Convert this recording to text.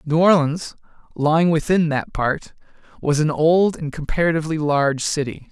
New Orleans, lying within that part, was an old and comparatively large city.